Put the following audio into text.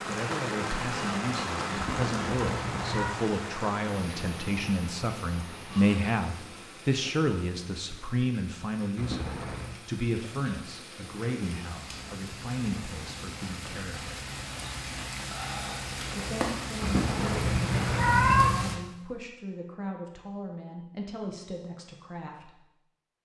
Whatever other passing uses the present world, so full of trial and temptation and suffering, may have, this surely is the supreme and final use of it, to be a furnace, a graving house, a refining place for human character. He pushed through the crowd of taller men until he stood next to Kraft.